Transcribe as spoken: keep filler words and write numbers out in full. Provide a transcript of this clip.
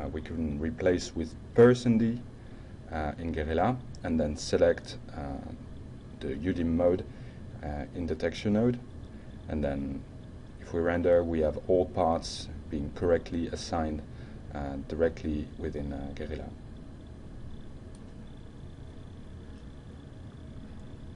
Uh, we can replace with person D uh, in Guerilla, and then select uh, the U D I M mode uh, in the texture node. And then if we render, we have all parts being correctly assigned uh, directly within uh, Guerilla.